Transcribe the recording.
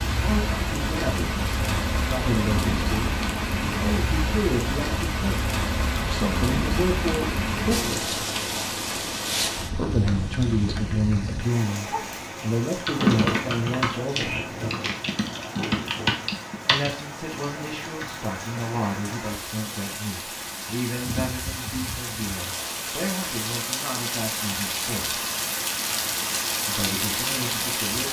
It was an issue of stocking the larder without transgression, even better than beef or beer. Their hunting was not exactly his sport. But it was the name of the